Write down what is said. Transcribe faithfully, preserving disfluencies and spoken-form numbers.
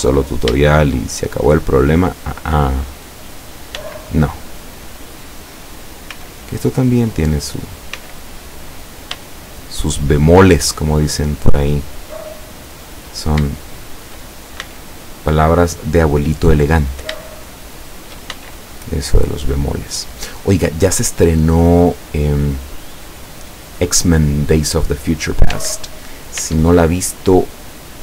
solo tutorial y se acabó el problema. Ah, no. Esto también tiene su, sus bemoles, como dicen por ahí. Son palabras de abuelito elegante. Eso de los bemoles. Oiga, ya se estrenó eh, X-Men Days of the Future Past. Si no la ha visto,